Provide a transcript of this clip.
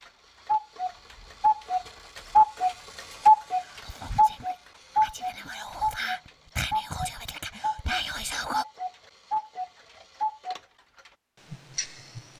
(no speech)